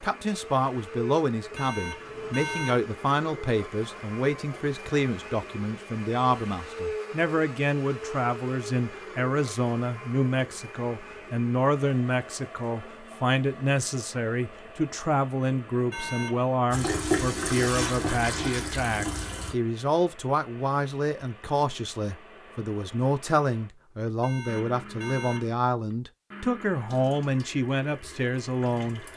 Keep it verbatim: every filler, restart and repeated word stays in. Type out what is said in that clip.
Captain Spark was below in his cabin, making out the final papers and waiting for his clearance documents from the harbour master. Never again would travelers in Arizona, New Mexico, and northern Mexico find it necessary to travel in groups and well armed for fear of Apache attacks. He resolved to act wisely and cautiously, for there was no telling how long they would have to live on the island. Took her home and she went upstairs alone.